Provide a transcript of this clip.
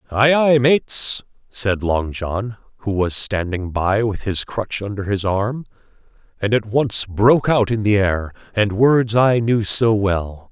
"Aye, aye, mates," said Long John, who was standing by with his crutch under his arm, and at once broke out in the air, and words I knew so well.